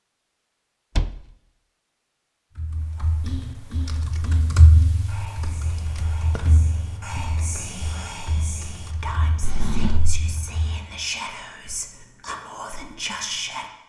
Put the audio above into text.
Sometimes the things you see in the shadows are more than just shadows.